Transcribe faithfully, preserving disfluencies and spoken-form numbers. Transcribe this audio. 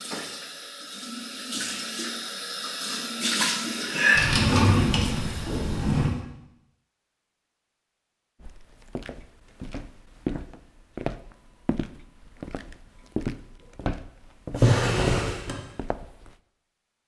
(no speech)